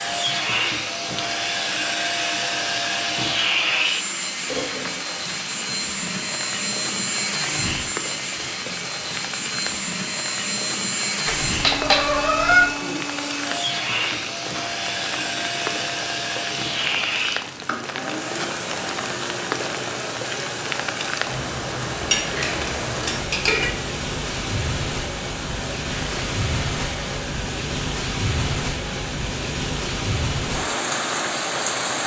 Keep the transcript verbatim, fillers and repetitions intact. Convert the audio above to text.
(no speech)